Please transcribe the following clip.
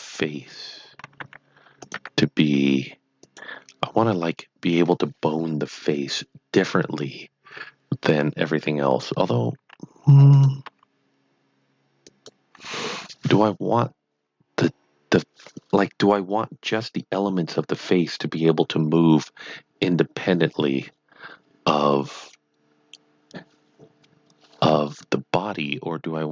face to be, I want to like be able to bone the face differently than everything else. Although, do I want do I want just the elements of the face to be able to move independently of the body, or do I